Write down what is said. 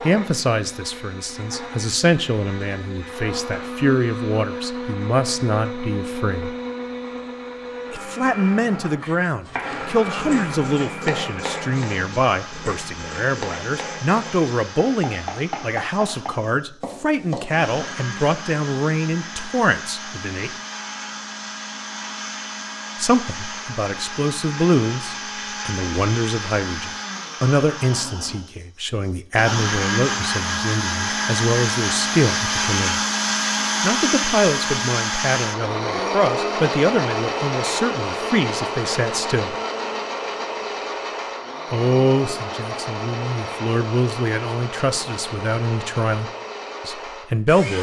He emphasized this, for instance, as essential in a man who would face that fury of waters. You must not be afraid. It flattened men to the ground, killed hundreds of little fish in a stream nearby, bursting their air bladders, knocked over a bowling alley like a house of cards, frightened cattle, and brought down rain in torrents within 8. Something about explosive balloons and the wonders of hydrogen. Another instance he gave, showing the admirable alertness of his Indians, as well as their skill with the canoe. Not that the pilots would mind paddling on the way across, but the other men would almost certainly freeze if they sat still. "Oh," said Jackson gloomily, "if Lord Wolseley had only trusted us without any trial." And Belvoir